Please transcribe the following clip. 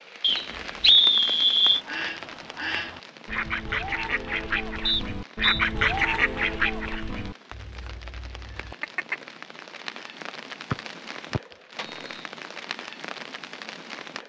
(no speech)